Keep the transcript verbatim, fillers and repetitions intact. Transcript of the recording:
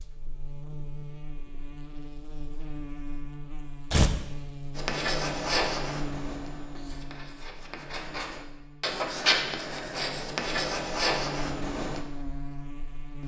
(no speech)